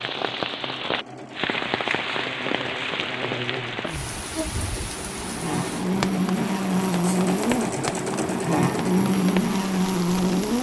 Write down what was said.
(no speech)